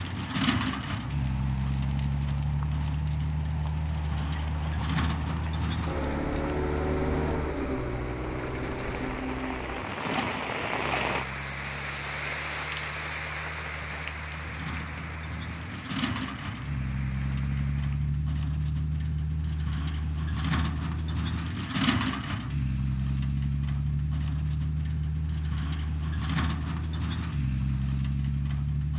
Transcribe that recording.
(no speech)